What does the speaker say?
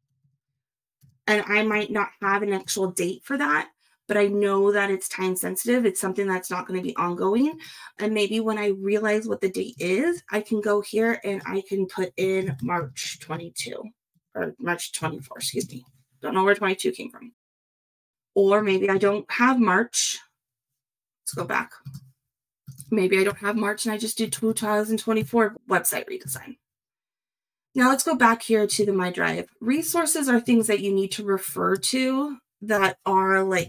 And I might not have an actual date for that, but I know that it's time sensitive. It's something that's not going to be ongoing. And maybe when I realize what the date is, I can go here and I can put in March 22 or March 24, excuse me. Don't know where 22 came from. Or maybe I don't have March. Let's go back. Maybe I don't have March and I just do 2024 website redesign. Now let's go back here to the My Drive. Resources are things that you need to refer to that are like